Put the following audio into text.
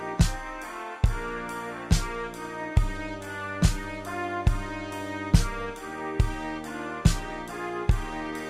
(no speech)